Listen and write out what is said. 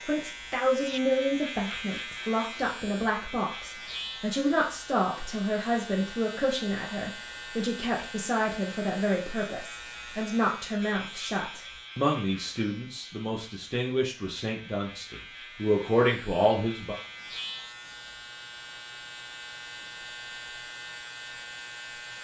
20,000 millions of banknotes locked up in a black box, and she would not stop till her husband threw a cushion at her, which he kept beside him for that very purpose, and knocked her mouth shut. Among these students the most distinguished was St. Dunstan, who, according to all his